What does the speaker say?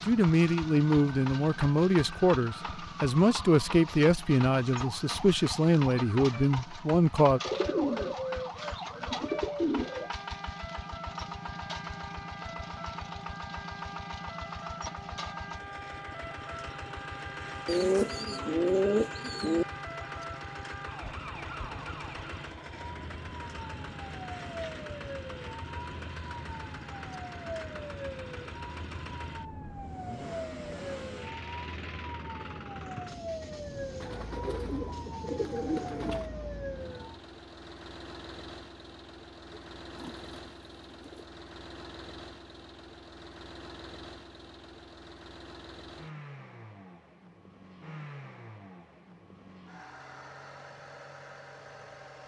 Jude immediately moved into more commodious quarters, as much to escape the espionage of the suspicious landlady who had been one caught.